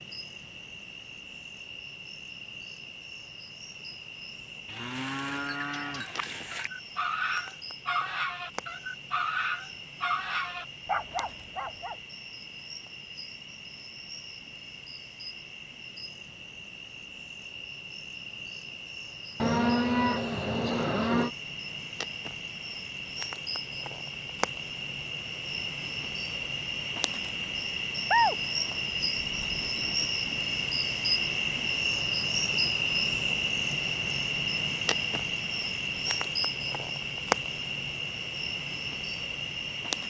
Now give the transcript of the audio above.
(no speech)